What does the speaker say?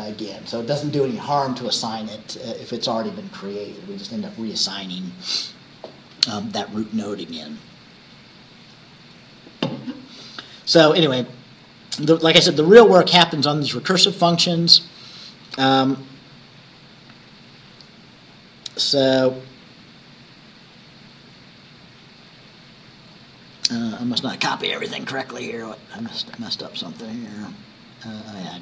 again. So it doesn't do any harm to assign it if it's already been created. We just end up reassigning that root node again. So anyway, like I said, the real work happens on these recursive functions. I must not copy everything correctly here. I messed up something here.